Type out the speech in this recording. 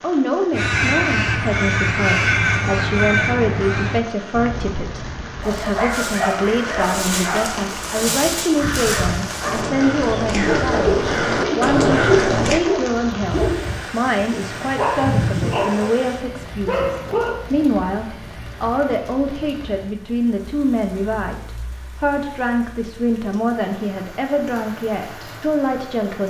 "Oh, no, miss, no," said Mrs. White, as she went hurriedly to fetch a fur tippet, which her visitor had laid down on the dresser. "I would like to meet Raeburn and send you over in the carriage. One wishes to aid your own health. Mine is quite serviceable in the way of excuses." Meanwhile, all the old hatred between the two men revived. Hurd drank this winter more than he had ever drunk yet. Too light Gent was